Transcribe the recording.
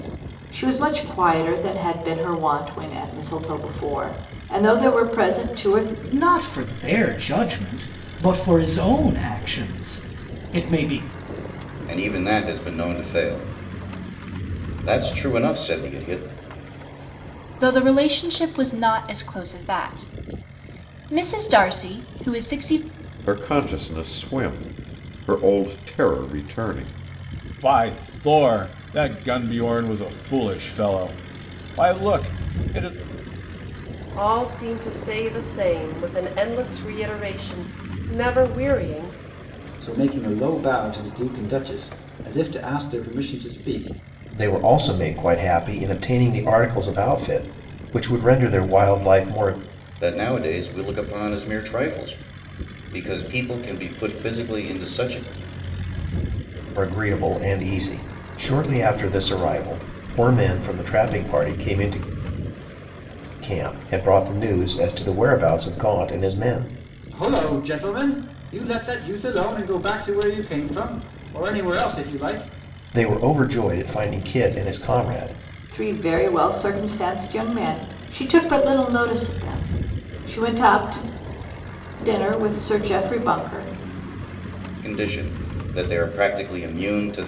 She was much quieter than had been her wont when at Mistletoe before, and though there were present 2 or 3... Not for their judgment, but for his own actions. It may be... And even that has been known to fail. That's true enough, said the idiot. Though the relationship was not as close as that. Mrs. Darcy, who is 60... Her consciousness swam, her old terror returning. By Thor, that Gunnbjorn was a foolish fellow. Why, look, it is... All seem to say the same with an endless reiteration, never wearying. So making a low bow to the Duke and Duchess, as if to ask their permission to speak. They were also made quite happy in obtaining the articles of outfit, which would render their wild life more... That nowadays we look upon as mere trifles, because people can be put physically into such a... agreeable and easy. Shortly after this arrival, 4 men from the trapping party came into camp and brought the news as to the whereabouts of Gaunt and his men. Hello, gentlemen. You let that youth alone and go back to where you came from, or anywhere else if you like. They were overjoyed at finding Kit and his comrade. 3 very well-circumstanced young men. She took but little notice of them. She went out to dinner with Sir Geoffrey Bunker. Condition that they are practically immune to